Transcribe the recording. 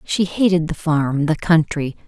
She hated the farm, the country,